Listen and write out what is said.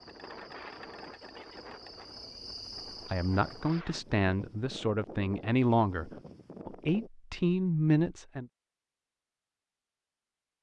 I am not going to stand this sort of thing any longer. 18 minutes and